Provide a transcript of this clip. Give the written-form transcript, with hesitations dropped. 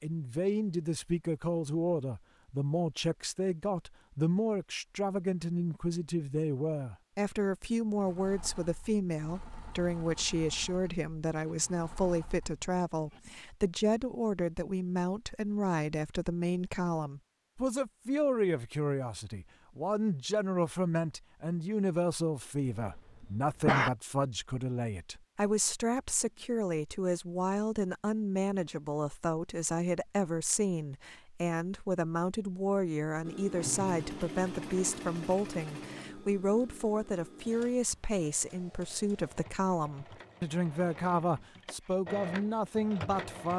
In vain did the Speaker call to order. The more checks they got, the more extravagant and inquisitive they were. After a few more words with the female, during which she assured him that I was now fully fit to travel, the judge ordered that we mount and ride after the main column. 'Twas a fury of curiosity, one general ferment and universal fever. Nothing but fudge could allay it. I was strapped securely to as wild and unmanageable a thoat as I had ever seen, and, with a mounted warrior on either side to prevent the beast from bolting, we rode forth at a furious pace in pursuit of the column. Drink Verkava spoke of nothing but fudge.